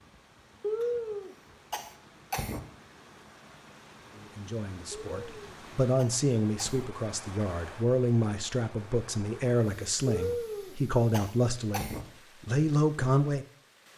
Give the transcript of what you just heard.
Enjoying the sport, but on seeing me sweep across the yard, whirling my strap of books in the air like a sling, he called out lustily, "Lay low, Conway.